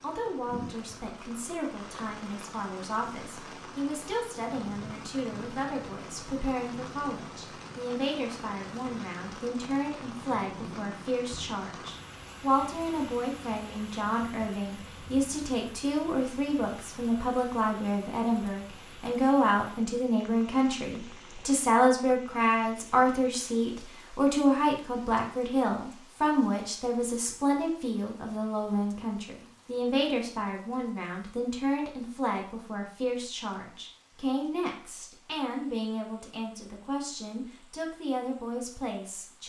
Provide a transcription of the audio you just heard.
Although Walter spent considerable time in his father's office, he was still studying under a tutor with other boys, preparing for college. The invaders fired one round, then turned and fled before a fierce charge. Walter and a boy friend named John Irving used to take 2 or 3 books from the public library of Edinburgh and go out into the neighboring country, to Salisbury Crags, Arthur's Seat, or to a height called Blackford Hill, from which there was a splendid view of the lowland country. The invaders fired one round, then turned and fled before a fierce charge. Came next, and, being able to answer the question, took the other boy's place,